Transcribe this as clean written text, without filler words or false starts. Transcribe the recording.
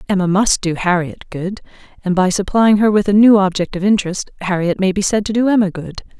Emma must do Harriet good, and by supplying her with a new object of interest, Harriet may be said to do Emma good.